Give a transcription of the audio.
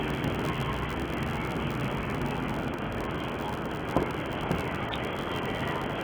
(no speech)